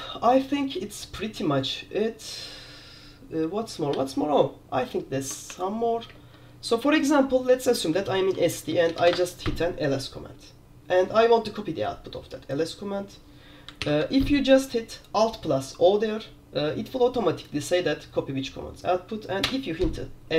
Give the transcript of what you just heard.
I think it's pretty much it. What's more? Oh, I think there's some more. So for example, let's assume that I'm in SD and I just hit an ls command. And I want to copy the output of that ls command. If you just hit Alt+O there, it will automatically say that copy which command's output. And if you hit